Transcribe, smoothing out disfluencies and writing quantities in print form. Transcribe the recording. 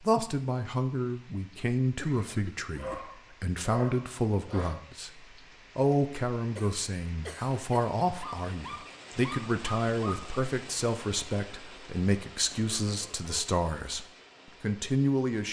Exhausted by hunger, we came to a fig tree, and found it full of grubs. Oh, Karam Gosain, how far off are you? They could retire with perfect self-respect and make excuses to the stars, continually